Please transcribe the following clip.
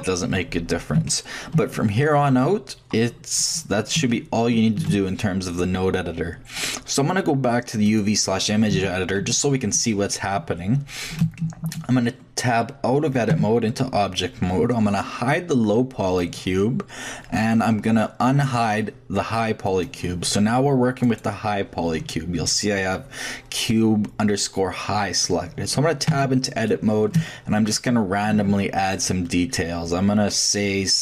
doesn't make a difference. But from here on out, that should be all you need to do in terms of the node editor. So I'm going to go back to the UV/image editor just so we can see what's happening. I'm going to tab out of edit mode into object mode. I'm going to hide the low poly cube and I'm going to unhide the high poly cube. So now we're working with the high poly cube. You'll see I have cube_high selected. So I'm going to tab into edit mode and I'm just going to randomly add some details. I'm going to say